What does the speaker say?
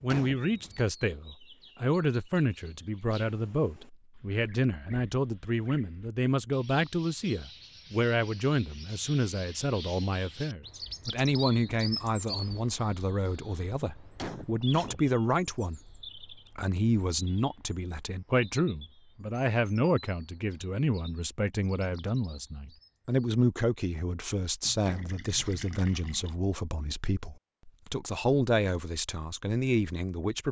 When we reached Castello, I ordered the furniture to be brought out of the boat. We had dinner, and I told the 3 women that they must go back to Lucia, where I would join them as soon as I had settled all my affairs. But anyone who came either on one side of the road or the other would not be the right one, and he was not to be let in. Quite true, but I have no account to give to anyone respecting what I have done last night. And it was Mukoki who had first said that this was the vengeance of Wolf upon his people. It took the whole day over this task, and in the evening the witch